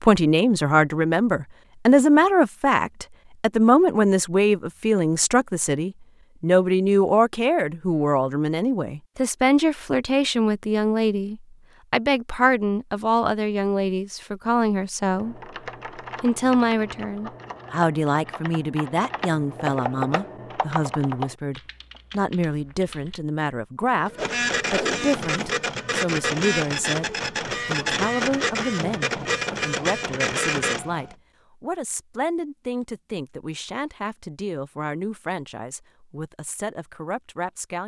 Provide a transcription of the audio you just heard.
20 names are hard to remember. And as a matter of fact, at the moment when this wave of feeling struck the city, nobody knew or cared who were aldermen anyway. To spend your flirtation with the young lady, I beg pardon of all other young ladies for calling her so, until my return. How'd you like for me to be that young fella, Mama? The husband whispered. Not merely different in the matter of graft, but different, so Mr. Newberry said, in the caliber of the men. And rector of the Citizens' Light, what a splendid thing to think that we shan't have to deal for our new franchise with a set of corrupt rapscallions.